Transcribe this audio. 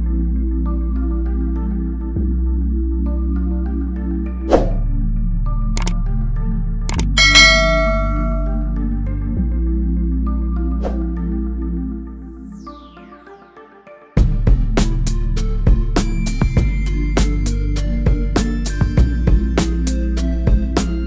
(no speech)